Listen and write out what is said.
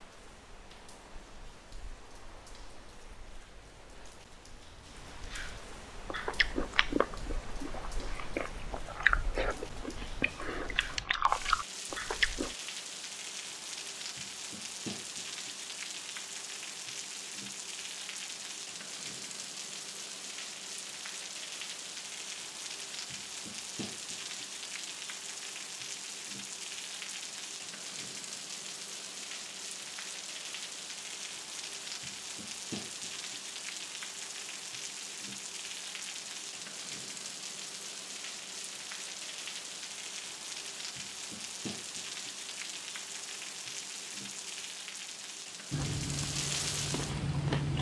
(no speech)